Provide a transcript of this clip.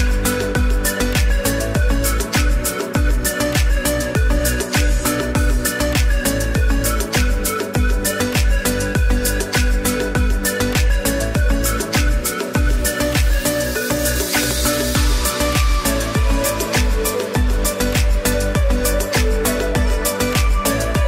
(no speech)